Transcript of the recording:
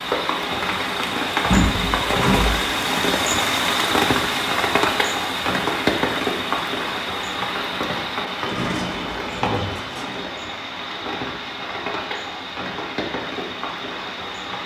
(no speech)